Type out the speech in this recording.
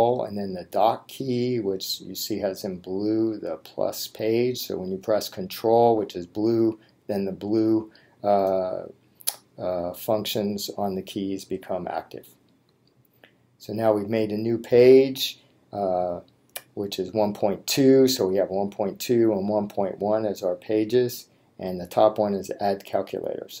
and then the dock key, which you see has in blue the plus page. So when you press Control, which is blue, then the blue functions on the keys become active. So now we've made a new page, which is 1.2. So we have 1.2 and 1.1 as our pages, and the top one is Add Calculator. So